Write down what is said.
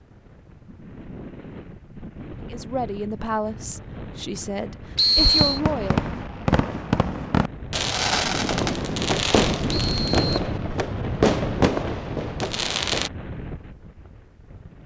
"Is ready in the palace," she said, "if you're royal."